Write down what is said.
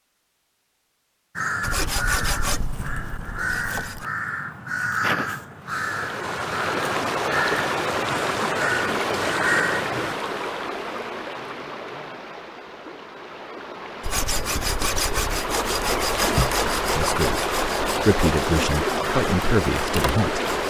repeated Lucian, quite impervious to the hint.